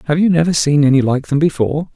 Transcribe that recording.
Have you never seen any like them before?